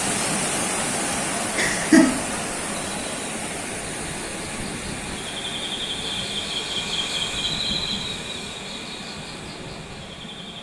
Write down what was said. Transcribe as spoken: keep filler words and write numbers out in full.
(no speech)